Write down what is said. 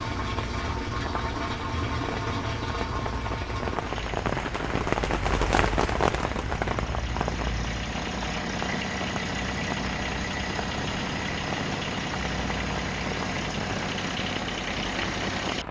(no speech)